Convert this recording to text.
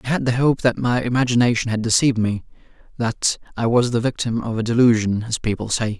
I had the hope that my imagination had deceived me, that I was the victim of a delusion, as people say.